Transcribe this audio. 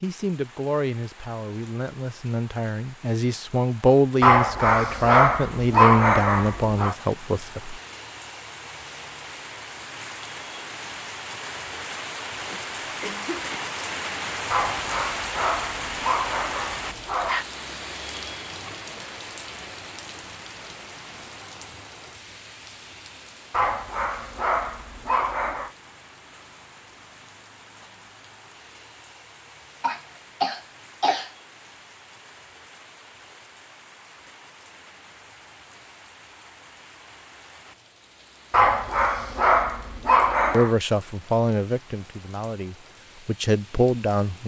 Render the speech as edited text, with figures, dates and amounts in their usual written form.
He seemed to glory in his power, relentless and untiring, as he swung boldly in the sky, triumphantly leaning down upon his helpless foe. River shuffled, falling a victim to the malady which had pulled down